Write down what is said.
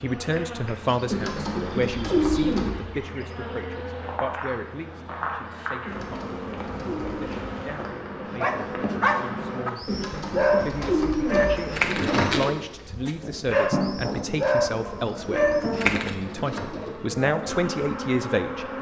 He returned to her father's house, where she was received with the bitterest reproaches, but where at least she was safe from harm. The addition of dowry made her fortune seem small, so he was simply ashamed and obliged to leave the service and betake himself elsewhere. The new title was now 28 years of age,